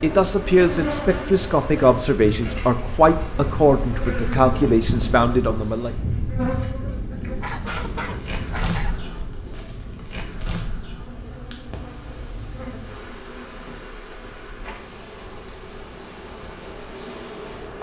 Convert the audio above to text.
It thus appears that spectroscopic observations are quite accordant with the calculations founded on the molecular.